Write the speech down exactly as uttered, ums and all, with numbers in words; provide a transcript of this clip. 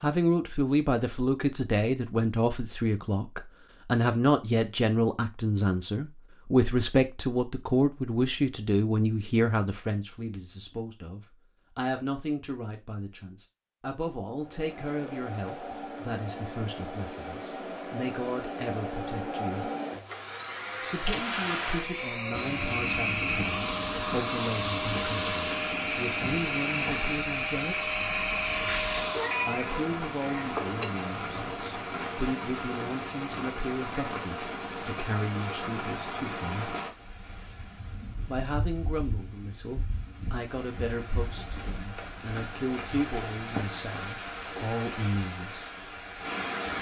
Having wrote fully by the felucca today that went off at three o'clock, and have not yet General Acton's answer, with respect to what the Court would wish you to do when you hear how the French fleet is disposed of, I have nothing to write by the Chancellor. Above all, take care of your health. That is the first of blessings. May God ever protect you. Suppose you would put it on nine cards out of ten, both the ladies and the company. Would any one be good and dead? I approve of all you do in your absence, but it would be nonsense and appear affected to carry your scruples too far. By having grumbled a little, I got a better post today, and have killed two boys and a sow, all in meanness.